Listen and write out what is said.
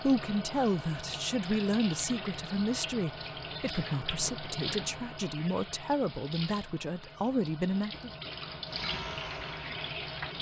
Who can tell that, should we learn the secret of her mystery, it would not precipitate a tragedy more terrible than that which had already been enacted?